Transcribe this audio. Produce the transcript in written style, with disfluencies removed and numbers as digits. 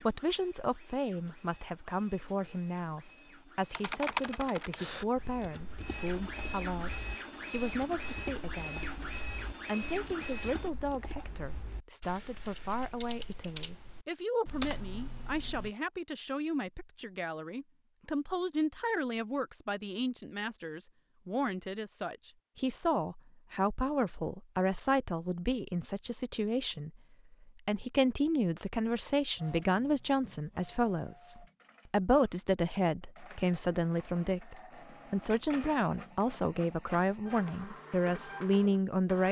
What visions of fame must have come before him now, as he said good-bye to his poor parents, whom, alas, he was never to see again, and taking his little dog Hector, started for far away Italy. "If you will permit me, I shall be happy to show you my picture gallery, composed entirely of works by the ancient masters, warranted as such." He saw how powerful a recital would be in such a situation, and he continued the conversation begun with Johnson as follows. "A boat is dead ahead," came suddenly from Dick, and Sergeant Brown also gave a cry of warning, whereas leaning on the rail